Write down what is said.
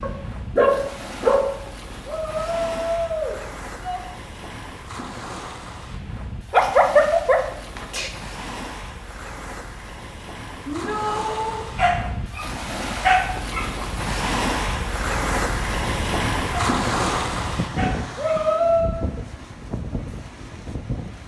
(no speech)